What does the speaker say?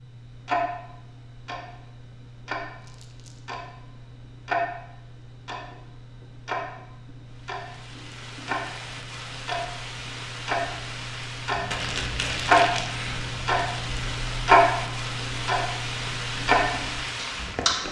(no speech)